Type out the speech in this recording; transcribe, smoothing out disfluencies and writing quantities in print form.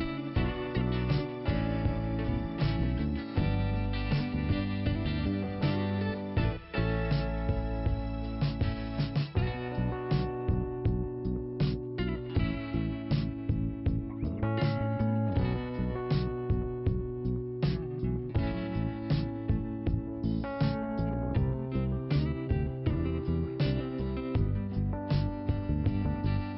(no speech)